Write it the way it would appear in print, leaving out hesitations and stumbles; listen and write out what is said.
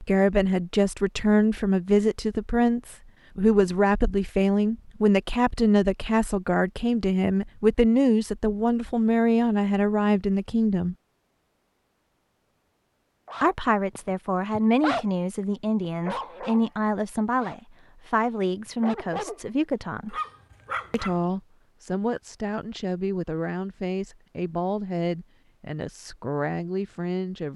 Garabin had just returned from a visit to the prince, who was rapidly failing, when the captain of the castle guard came to him with the news that the wonderful Mariana had arrived in the kingdom. Our pirates, therefore, had many canoes of the Indians in the Isle of Sambale, 5 leagues from the coasts of Yucatan. Tall, somewhat stout and chubby, with a round face, a bald head, and a scraggly fringe of